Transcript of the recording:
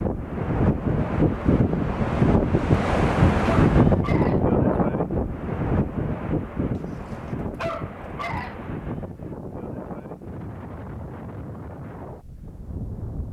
(no speech)